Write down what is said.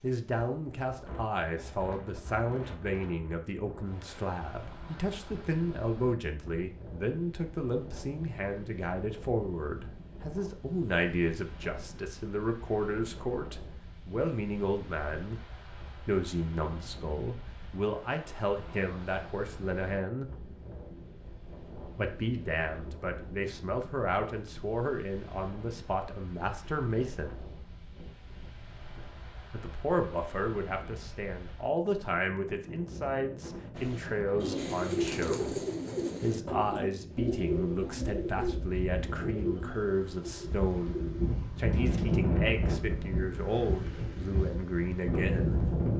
His downcast eyes followed the silent veining of the oaken slab. He touched the thin elbow gently, then took the limp seeing hand to guide it forward. Has his own ideas of justice in the recorder's court. Well-meaning old man. Nosey Numbskull. Will I tell him, that horse Lenehan? But be damned, but they smelt her out and swore her in on the spot a master mason. But the poor buffer would have to stand all the time with its insides entrails on show. His eyes, beating, look steadfastly at cream curves of stone. Chinese eating eggs 50 years old, blue and green again.